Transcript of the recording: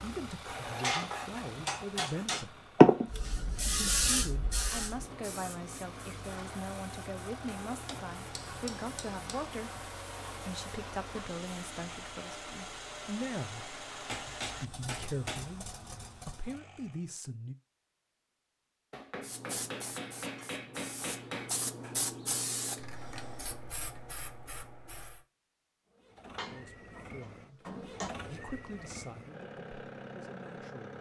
Even to creating flowers for their benefit. I must go by myself if there is no one to go with me, mustn't I? We've got to have water. And she picked up the building and started for the spoon. Now, speaking carefully, apparently these he quickly decided